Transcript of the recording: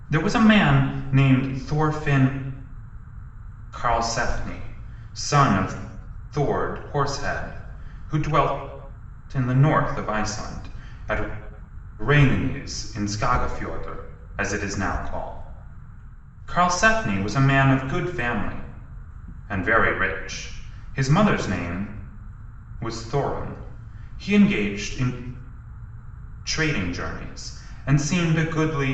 There was a man named Thorfinn Karlsefni, son of Thord Horsehead, who dwelt in the north of Iceland, at Reynes in Skagafjörður, as it is now called. Karlsefni was a man of good family, and very rich. His mother's name was Thorun. He engaged in trading journeys, and seemed a goodly